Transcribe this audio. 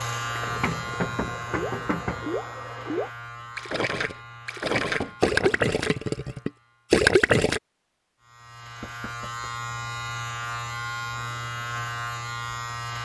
(no speech)